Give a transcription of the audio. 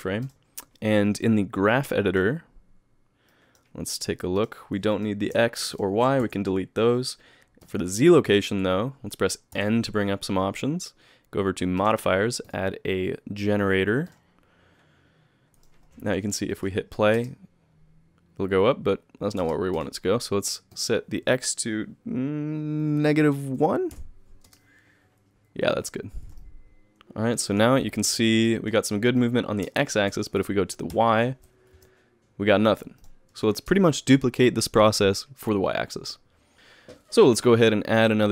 frame. And in the graph editor, let's take a look. We don't need the X or Y, we can delete those. For the Z location though, let's press N to bring up some options. Go over to modifiers, add a generator. Now you can see if we hit play, it'll go up, but that's not where we want it to go. So let's set the X to -1. Yeah, that's good. All right, so now you can see we got some good movement on the X-axis, but if we go to the Y, we got nothing. So let's pretty much duplicate this process for the Y-axis. So let's go ahead and add another